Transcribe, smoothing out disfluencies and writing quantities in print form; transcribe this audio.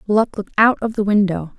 Luck looked out of the window.